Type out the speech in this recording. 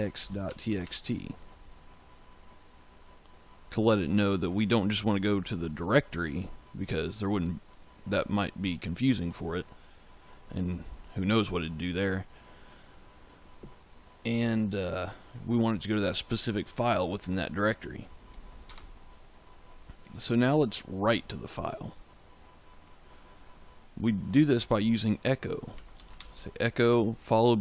x.txt to let it know that we don't just want to go to the directory, because that might be confusing for it, and who knows what it'd do there. And we want it to go to that specific file within that directory. So now let's write to the file. We do this by using echo. So echo followed